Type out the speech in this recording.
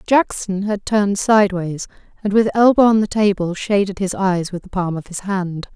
Jackson had turned sideways, and with elbow on the table shaded his eyes with the palm of his hand.